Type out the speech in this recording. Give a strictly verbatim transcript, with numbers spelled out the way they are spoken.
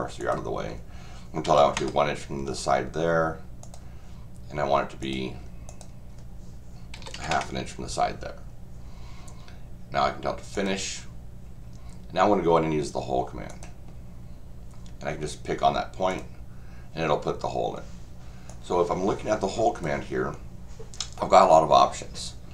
so you're out of the way. I'm going to tell it I want to do one inch from the side there, and I want it to be half an inch from the side there. Now I can tell it to finish. Now I'm going to go in and use the hole command. And I can just pick on that point and it'll put the hole in. So if I'm looking at the hole command here, I've got a lot of options.